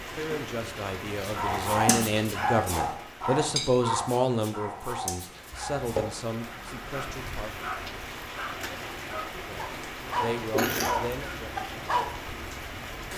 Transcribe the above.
Clear and just idea of the design and end of government. Let us suppose a small number of persons settled in some sequestered part. They will then